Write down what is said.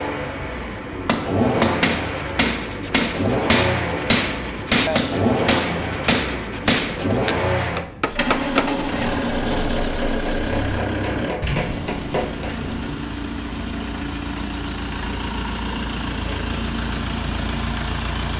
(no speech)